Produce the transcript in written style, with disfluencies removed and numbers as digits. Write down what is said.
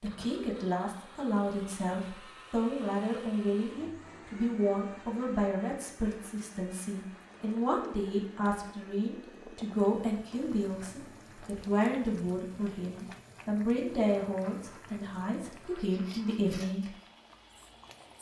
The cake at last allowed itself, though rather unwillingly, to be won over by Red's persistency, and one day asked Rin to go and kill the oxen that were in the wood for him, and bring their horns and hides to him in the evening.